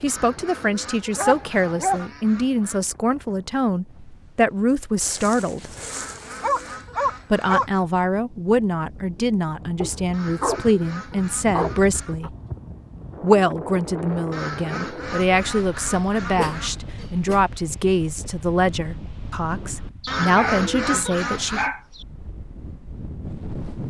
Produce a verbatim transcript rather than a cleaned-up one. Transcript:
He spoke to the French teacher so carelessly, indeed in so scornful a tone, that Ruth was startled. But Aunt Elvira would not or did not understand Ruth's pleading and said briskly, "Well," grunted the miller again, but he actually looked somewhat abashed and dropped his gaze to the ledger. Cox now ventured to say that she